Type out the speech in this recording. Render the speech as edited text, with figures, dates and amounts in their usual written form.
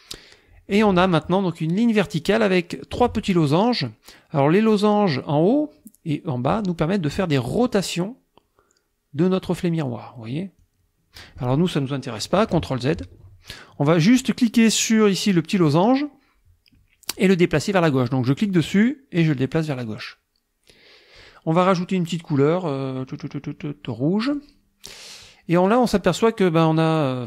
Et on a maintenant donc une ligne verticale avec 3 petits losanges. Alors les losanges en haut et en bas nous permettent de faire des rotations de notre reflet miroir, vous voyez. Alors nous, ça ne nous intéresse pas, CTRL Z. On va juste cliquer sur ici le petit losange et le déplacer vers la gauche. Donc je clique dessus et je le déplace vers la gauche. On va rajouter une petite couleur rouge. Et là, on s'aperçoit que on a